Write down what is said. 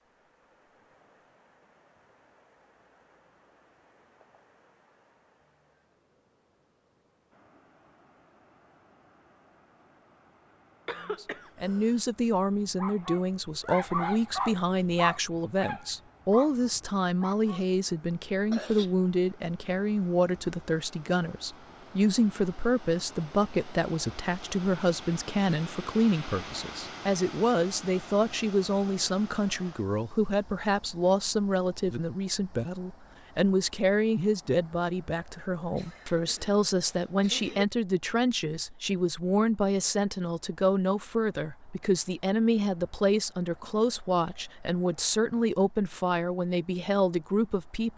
And news of the armies and their doings was often weeks behind the actual events. All this time, Molly Hayes had been caring for the wounded and carrying water to the thirsty gunners, using for the purpose the bucket that was attached to her husband's cannon for cleaning purposes. As it was, they thought she was only some country girl who had perhaps lost some relative in the recent battle and was carrying his dead body back to her home. First tells us that when she entered the trenches, she was warned by a sentinel to go no further because the enemy had the place under close watch and would certainly open fire when they beheld a group of people